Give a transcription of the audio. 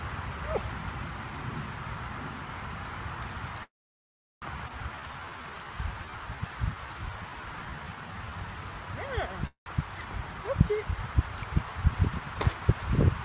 (no speech)